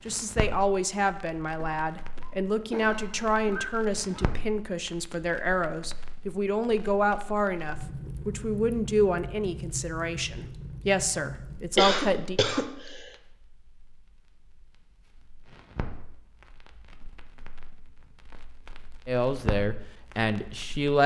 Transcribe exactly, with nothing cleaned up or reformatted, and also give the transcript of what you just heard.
just as they always have been, my lad, and looking out to try and turn us into pincushions for their arrows if we'd only go out far enough, which we wouldn't do on any consideration. Yes, sir. It's all cut deep. There, and she let